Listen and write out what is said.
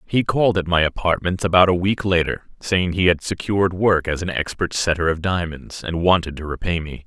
He called at my apartment about a week later, saying he had secured work as an expert setter of diamonds and wanted to repay me.